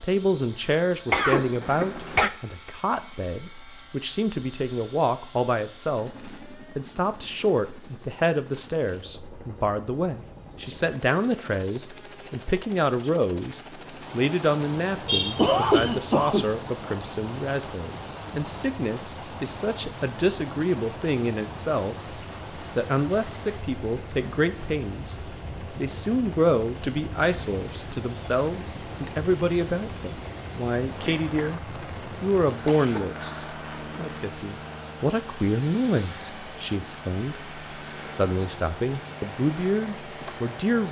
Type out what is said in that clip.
Tables and chairs were standing about, and a cot bed, which seemed to be taking a walk all by itself, had stopped short at the head of the stairs and barred the way. She set down the tray, and picking out a rose, laid it on the napkin beside the saucer of crimson raspberries. And sickness is such a disagreeable thing in itself that unless sick people take great pains, they soon grow to be eyesores to themselves and everybody about them. Why, Katie dear, you are a born nurse. Now kiss me. What a queer noise, she exclaimed, suddenly stopping. The Bluebeard, or dear